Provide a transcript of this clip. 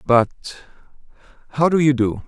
But how do you do?